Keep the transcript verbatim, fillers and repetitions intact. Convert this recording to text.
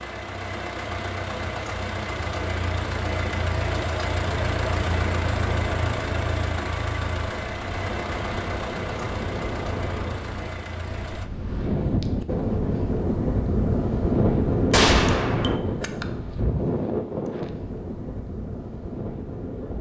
(no speech)